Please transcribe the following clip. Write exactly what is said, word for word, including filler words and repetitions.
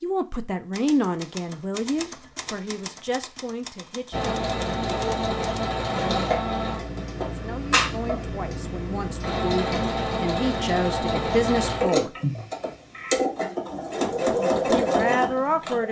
You won't put that rein on again, will you? For he was just going to hitch it up. There's no use going twice when once was going, and he chose to get business forward. It'd be rather awkward